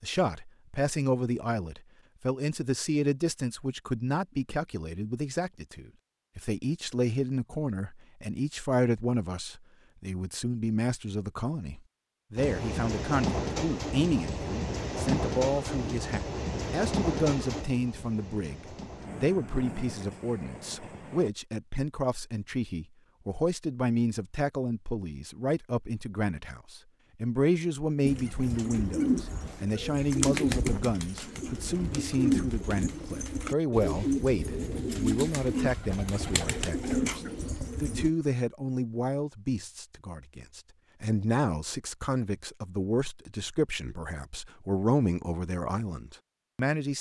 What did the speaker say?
The shot, passing over the islet, fell into the sea at a distance which could not be calculated with exactitude. If they each lay hid in a corner, and each fired at one of us, they would soon be masters of the colony. There he found a convict who, aiming at him, sent the ball through his hat. As to the guns obtained from the brig, they were pretty pieces of ordnance, which, at Pencroft's entreaty, were hoisted by means of tackle and pulleys right up into Granite House. Embrasures were made between the windows, and the shining muzzles of the guns could soon be seen through the granite cliff. Very well, wait. We will not attack them unless we are attacked first. Hitherto they had only wild beasts to guard against, and now 6 convicts of the worst description, perhaps, were roaming over their island. Humanity